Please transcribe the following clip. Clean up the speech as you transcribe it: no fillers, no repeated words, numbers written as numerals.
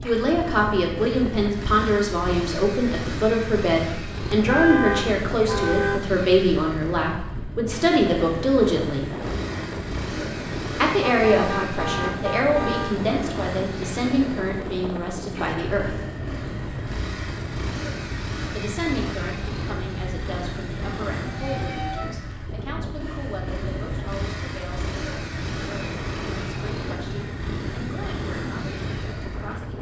She would lay a copy of William Penn's ponderous volumes open at the foot of her bed, and drawing her chair close to it, with her baby on her lap, would study the book diligently. At the area of high pressure, the air will be condensed by the descending current being arrested by the earth. The descending current, coming as it does from the upper and colder regions, accounts for the cool weather that most always prevails in the high pressure area, when the spring freshet and growing current opposite across the